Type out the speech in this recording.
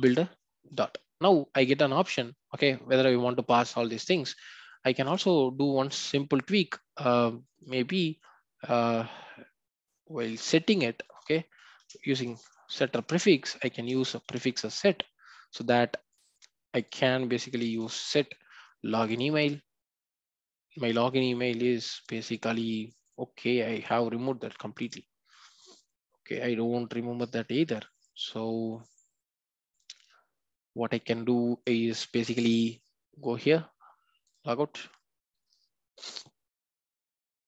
build a dot. Now I get an option, okay, whether I want to pass all these things. I can also do one simple tweak, maybe while setting it, okay, using setter prefix, I can use a prefix as set, so that I can basically use set login email. My login email is basically, okay, I have removed that completely. Okay, I don't remember that either. So what I can do is basically go here, log out.